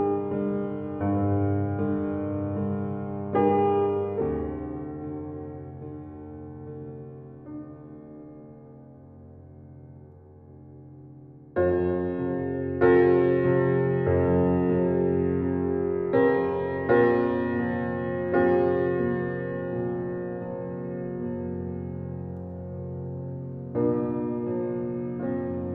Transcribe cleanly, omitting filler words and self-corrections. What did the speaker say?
(no speech)